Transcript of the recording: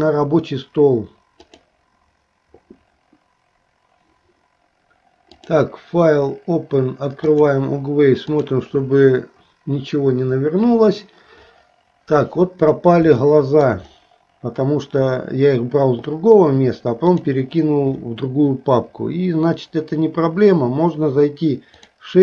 на рабочий стол. Так, файл Open, открываем углы, смотрим, чтобы ничего не навернулось. Так, вот пропали глаза, потому что я их брал с другого места, а потом перекинул в другую папку. И значит, это не проблема, можно зайти в